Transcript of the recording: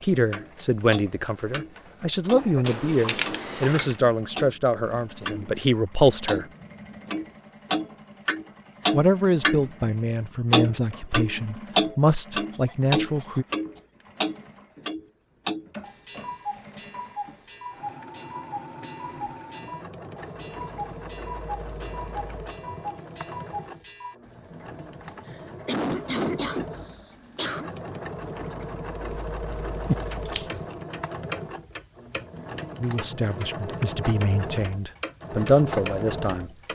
"Peter," said Wendy the comforter, "I should love you in the beard." And Mrs. Darling stretched out her arms to him, but he repulsed her. Whatever is built by man for man's occupation must, like natural creatures, establishment is to be maintained. I'm done for by this time.